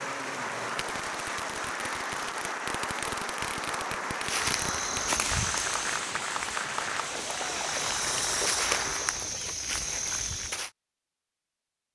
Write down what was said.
(no speech)